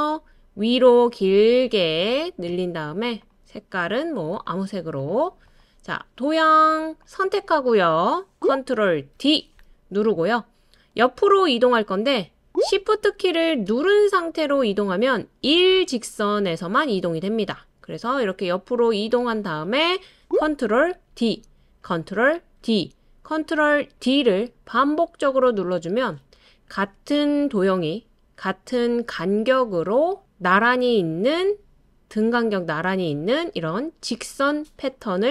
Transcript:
위로 길게 늘린 다음에 색깔은 뭐 아무 색으로. 자, 도형 선택하고요. 컨트롤 D 누르고요. 옆으로 이동할 건데 Shift 키를 누른 상태로 이동하면 일직선에서만 이동이 됩니다. 그래서 이렇게 옆으로 이동한 다음에 컨트롤 D, 컨트롤 D, 컨트롤 D를 반복적으로 눌러주면 같은 도형이 같은 간격으로 나란히 있는 등간격 나란히 있는 이런 직선 패턴을